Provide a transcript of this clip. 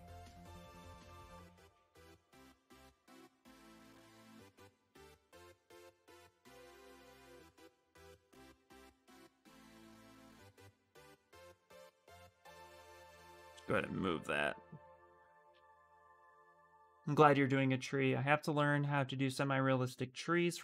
Go ahead and move that. I'm glad you're doing a tree. I have to learn how to do semi-realistic trees